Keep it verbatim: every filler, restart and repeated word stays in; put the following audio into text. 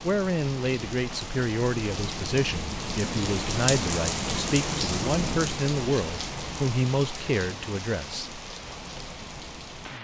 Wherein lay the great superiority of his position, if he was denied the right to speak to the one person in the world whom he most cared to address.